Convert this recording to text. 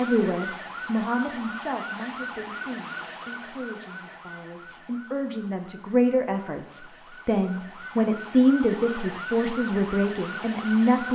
Everywhere, Mohammed himself might have been seen, encouraging his followers and urging them to greater efforts. Then, when it seemed as if his forces were breaking and that nothing